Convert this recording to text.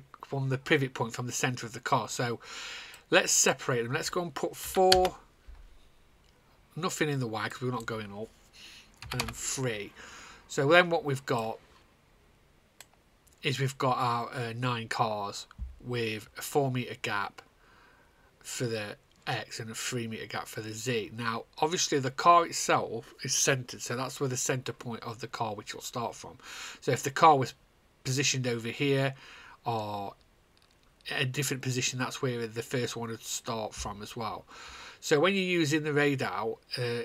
from the pivot point from the center of the car. So let's separate them. Let's go and put 4, nothing in the Y because we're not going up, and 3. So then what we've got is we've got our 9 cars with a 4-meter gap for the X and a 3-meter gap for the Z. Now obviously the car itself is centered, so that's where the center point of the car which will start from. So if the car was positioned over here or a different position, that's where the first one would start from as well. So when you're using the radar,